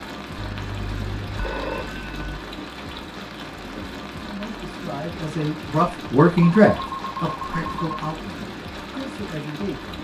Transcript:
As a rough working draft of practical outline. Here's the education.